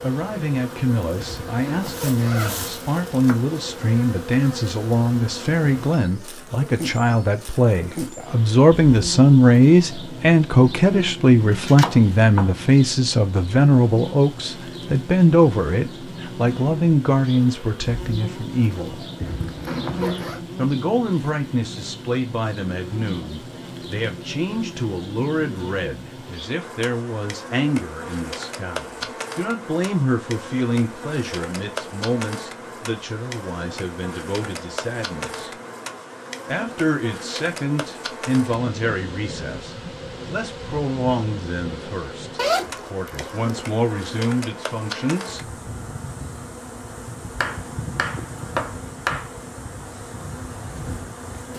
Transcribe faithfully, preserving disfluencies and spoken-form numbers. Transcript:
Arriving at Camillus, I asked the name of the sparkling little stream that dances along this fairy glen like a child at play, absorbing the sun rays and coquettishly reflecting them in the faces of the venerable oaks that bend over it like loving guardians protecting it from evil. From the golden brightness displayed by them at noon, they have changed to a lurid red, as if there was anger in the sky. Do not blame her for feeling pleasure amidst moments that should otherwise have been devoted to sadness. After its second involuntary recess, less prolonged than the first, the court has once more resumed its functions.